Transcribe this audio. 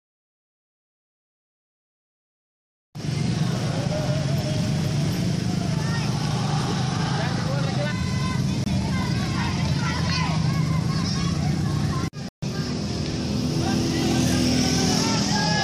(no speech)